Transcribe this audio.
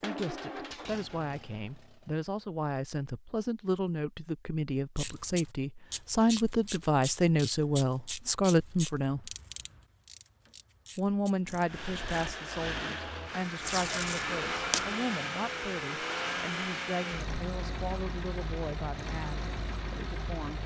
You guessed it. That is why I came. That is also why I sent a pleasant little note to the Committee of Public Safety, signed with the device they know so well, Scarlet Pimpernel. One woman tried to push past the soldiers and to strike her in the face. A woman, not 30, and he was dragging a pale, squalid little boy by the hand. It was a form.